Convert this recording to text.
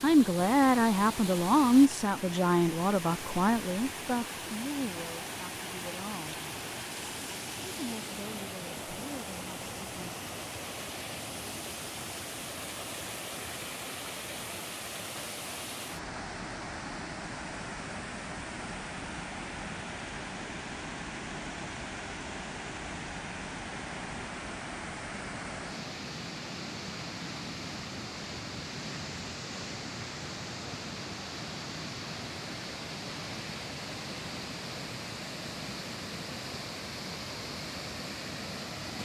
I'm glad I happened along, sat the giant water buck quietly, but you will have to do it all. Even as though you were afraid of how